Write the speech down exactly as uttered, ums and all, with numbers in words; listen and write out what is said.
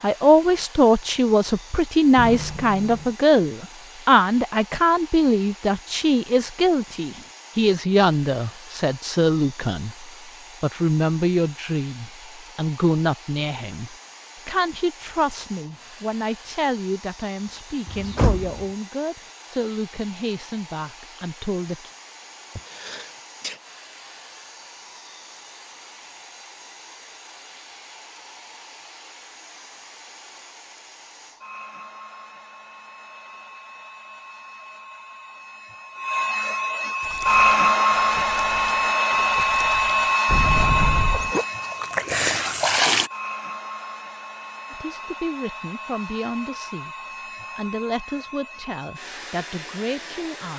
I always thought she was a pretty nice kind of a girl, and I can't believe that she is guilty." "He is yonder," said Sir Lucan, "but remember your dream, and go not near him." "Can't you trust me when I tell you that I am speaking for your own good?" Sir Lucan hastened back and told the king. To be written from beyond the sea, and the letters would tell that the great King Arthur